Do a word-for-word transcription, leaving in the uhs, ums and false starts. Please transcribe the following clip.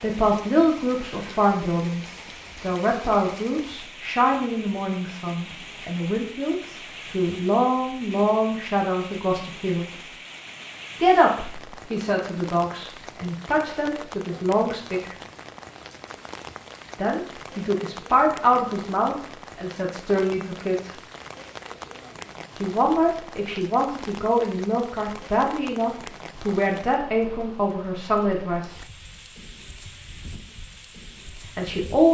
They passed little groups of farm buildings, their reptile roofs shining in the morning sun, and the windmills threw long, long shadows across the field. "Get up," he said to the dogs, and he touched them with his long stick. Then he took his pipe out of his mouth and said sternly to Kit. He wondered if she wanted to go in the milk cart badly enough to wear that apron over her Sunday dress. And she always